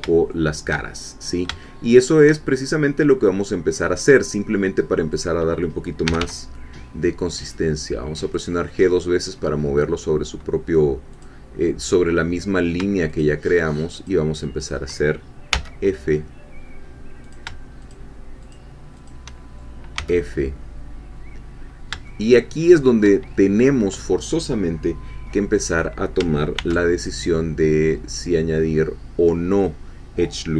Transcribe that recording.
o las caras, ¿sí? Y eso es precisamente lo que vamos a empezar a hacer, simplemente para empezar a darle un poquito más de consistencia. Vamos a presionar G 2 veces para moverlo sobre su propio, sobre la misma línea que ya creamos, y vamos a empezar a hacer F, F. Y aquí es donde tenemos forzosamente que empezar a tomar la decisión de si añadir o no Edge Loop.